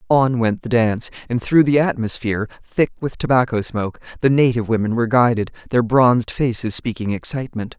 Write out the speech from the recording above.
On went the dance, and through the atmosphere, thick with tobacco smoke, the native women were guided, their bronzed faces speaking excitement.